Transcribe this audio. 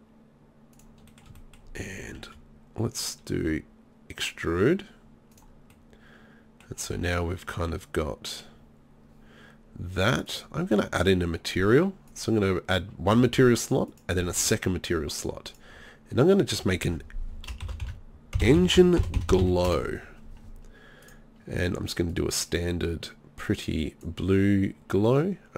And let's do extrude. And so now we've kind of got that. I'm going to add in a material. So I'm going to add one material slot and then a second material slot. And I'm going to just make an engine glow. And I'm just going to do a standard pretty blue glow.